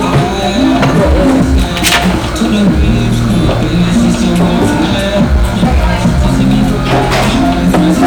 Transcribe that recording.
(no speech)